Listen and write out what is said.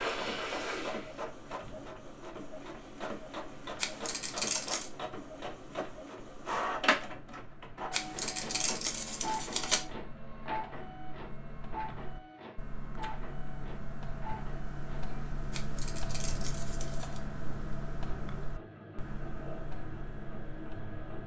(no speech)